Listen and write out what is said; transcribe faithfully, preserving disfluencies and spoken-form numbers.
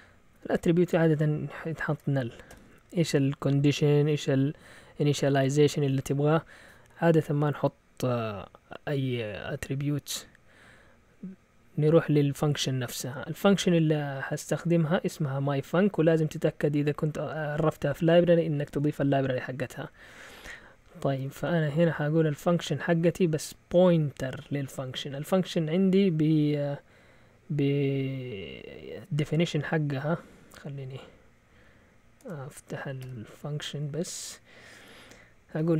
الاتريبيوت عادة يتحط نل. ايش الكونديشن، ايش الانيشاليزيشن اللي تبغاه. عادة ما نحط اي اتريبيوت، نروح للفانكشن نفسها. الفانكشن اللي هستخدمها اسمها ماي فانك، ولازم تتأكد اذا كنت عرفتها في لايبراري انك تضيف اللايبراري حقتها. طيب فانا هنا هقول الفانكشن حقتي بس بوينتر للفانكشن. الفانكشن عندي ب ب definition حقها. خليني افتح الفانكشن بس هقول